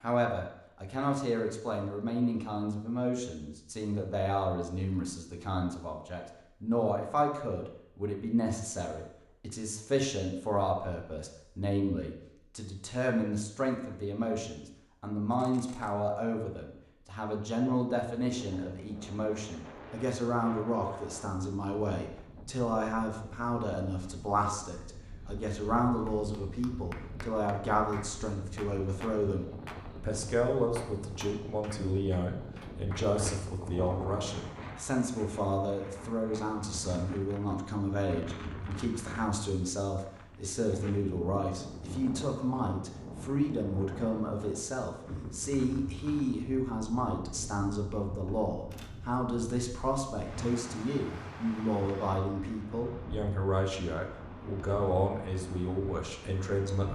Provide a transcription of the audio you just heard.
However, I cannot here explain the remaining kinds of emotions, seeing that they are as numerous as the kinds of objects, nor, if I could, would it be necessary. It is sufficient for our purpose, namely, to determine the strength of the emotions and the mind's power over them, to have a general definition of each emotion. I get around a rock that stands in my way, till I have powder enough to blast it. I get around the laws of a people, till I have gathered strength to overthrow them. Pascal lives with the Duke Montilion, and Joseph with the old Russian. A sensible father throws out a son who will not come of age, and keeps the house to himself. It serves the noodle right. If you took might, freedom would come of itself. See, he who has might stands above the law. How does this prospect taste to you, you law-abiding people? Young Horatio will go on as we all wish, and transmit